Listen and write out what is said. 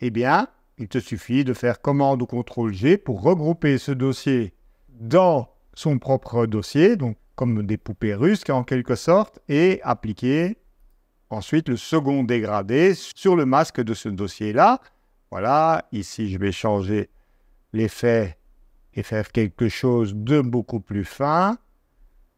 Eh bien, il te suffit de faire commande ou CTRL-G pour regrouper ce dossier dans son propre dossier, donc comme des poupées russes en quelque sorte, et appliquer ensuite le second dégradé sur le masque de ce dossier-là. Voilà, ici je vais changer l'effet et faire quelque chose de beaucoup plus fin.